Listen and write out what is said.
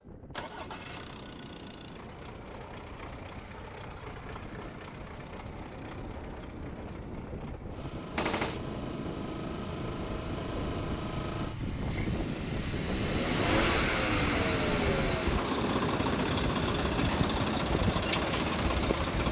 (no speech)